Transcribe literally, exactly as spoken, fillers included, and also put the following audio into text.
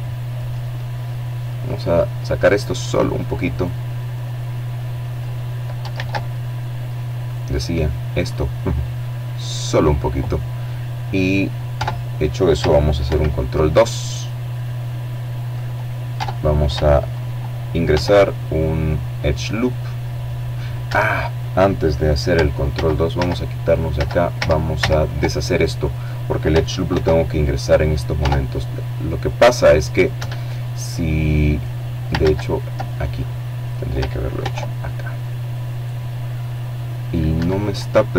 Vamos a sacar esto solo un poquito. Decía esto solo un poquito, y hecho eso vamos a hacer un control dos. Vamos a ingresar un edge loop. Ah, antes de hacer el control dos vamos a quitarnos de acá, vamos a deshacer esto porque el edge loop lo tengo que ingresar en estos momentos. Lo que pasa es que si, de hecho aquí tendría que haberlo hecho acá y no me está